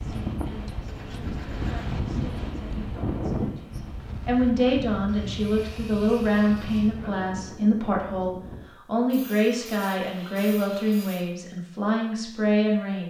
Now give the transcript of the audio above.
And when day dawned and she looked through the little round pane of glass in the porthole, only gray sky and gray weltering waves and flying spray and rain